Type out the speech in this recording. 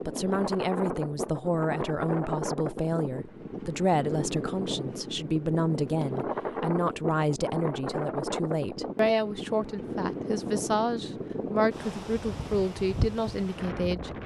But surmounting everything was the horror at her own possible failure, the dread lest her conscience should be benumbed again, and not rise to energy till it was too late. Rhea was short and fat. His visage, marked with brutal cruelty, did not indicate age.